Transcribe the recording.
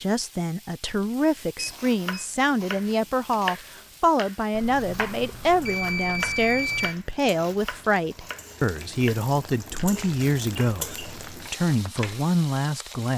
Just then a terrific scream sounded in the upper hall, followed by another that made everyone downstairs turn pale with fright. He had halted 20 years ago, turning for one last glance.